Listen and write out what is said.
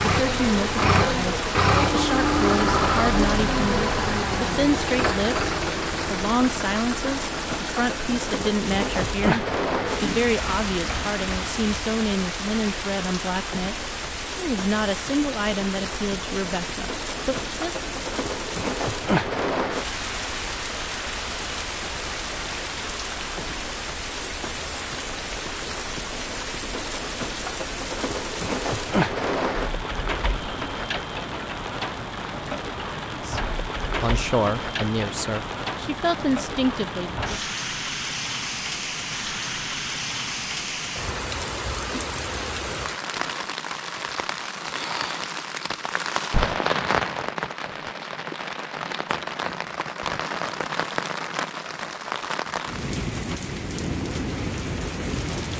The piercing look of her eyes, the sharp voice, the hard knotty fingers, the thin straight lips, the long silences, the front piece that didn't match her hair, the very obvious parting that seemed sewn in with linen thread on black net. There was not a single item that appealed to Rebecca. But this... On shore and near surf, she felt instinctively that this...